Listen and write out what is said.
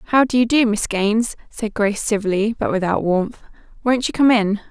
"How do you do, Miss Gaines?" said Grace civilly, but without warmth. "Won't you come in?"